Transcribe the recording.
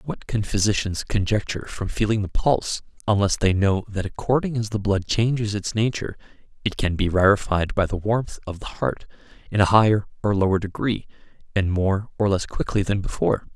What can physicians conjecture from feeling the pulse, unless they know that according as the blood changes its nature, it can be rarefied by the warmth of the heart in a higher or lower degree, and more or less quickly than before?